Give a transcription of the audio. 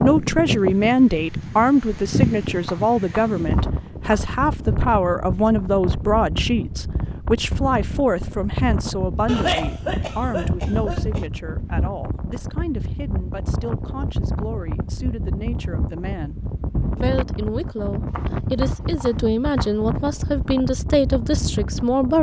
No Treasury mandate, armed with the signatures of all the government, has half the power of one of those broad sheets, which fly forth from hence so abundantly, armed with no signature at all. This kind of hidden but still conscious glory suited the nature of the man. Dwelt in Wicklow, it is easy to imagine what must have been the state of districts more